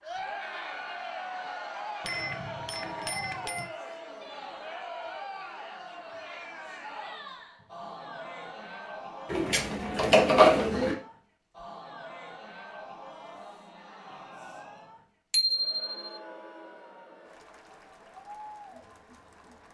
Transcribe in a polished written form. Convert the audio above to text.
(no speech)